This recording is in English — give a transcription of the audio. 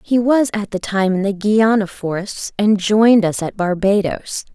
He was at the time in the Guiana forests and joined us at Barbados.